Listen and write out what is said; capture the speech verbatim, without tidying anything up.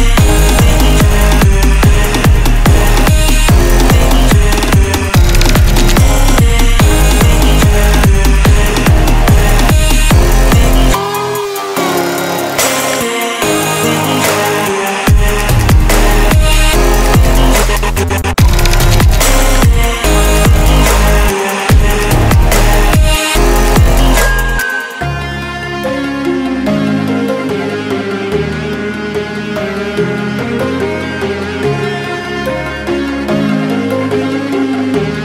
(no speech)